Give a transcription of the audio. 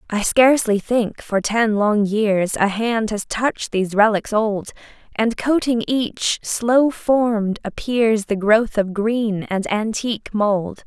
I scarcely think for 10 long years a hand has touched these relics old, and coating each, slow-formed, appears the growth of green and antique mold.